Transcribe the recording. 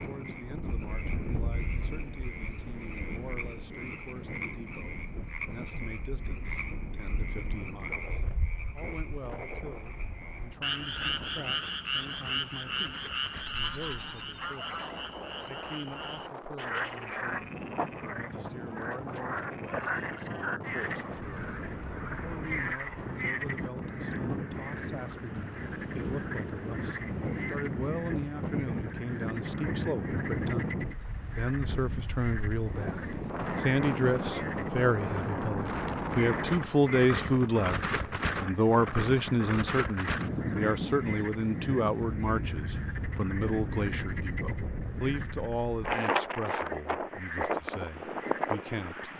Towards the end of the march, we realized the certainty of maintaining a more or less straight course to the depot and estimate distance, 10 to 15 miles. All went well till, when trying to keep track at the same time as my feet, and avoid such a surface, I came an awful curve on the shoulder. I had to steer more and more to the west, so that our course was right. Before we march was over the belt of storm-tossed sastrugi, it looked like a rough sea. Started well in the afternoon and came down a steep slope in quick time. Then the surface turned real bad. Sandy drifts, very heavy pillaging. We have 2 full days' food left, and though our position is uncertain, we are certainly within 2 outward marches from the Middle Glacier depot. Relief to all is inexpressible, needless to say. We camped